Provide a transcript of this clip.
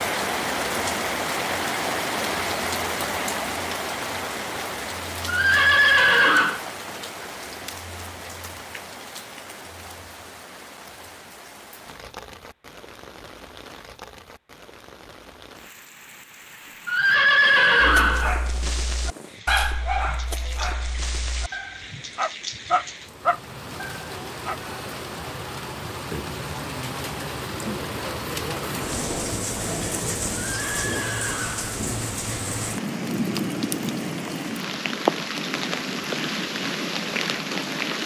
(no speech)